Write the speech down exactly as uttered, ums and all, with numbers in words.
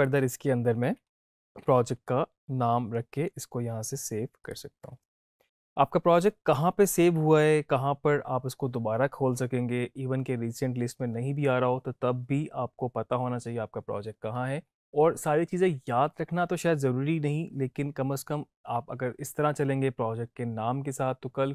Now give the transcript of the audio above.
Further इसके अंदर मैं प्रोजेक्ट का नाम रख के इसको यहाँ से सेव कर सकता हूँ। आपका प्रोजेक्ट कहाँ पे सेव हुआ है, कहाँ पर आप इसको दोबारा खोल सकेंगे, इवन के रिसेंट लिस्ट में नहीं भी आ रहा हो तो तब भी आपको पता होना चाहिए आपका प्रोजेक्ट कहाँ है। और सारी चीज़ें याद रखना तो शायद ज़रूरी नहीं, लेकिन कम से कम आप अगर इस तरह चलेंगे प्रोजेक्ट के नाम के साथ तो कल